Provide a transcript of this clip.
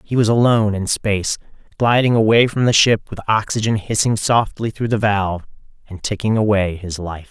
He was alone in space, gliding away from the ship with oxygen hissing softly through the valve and ticking away his life.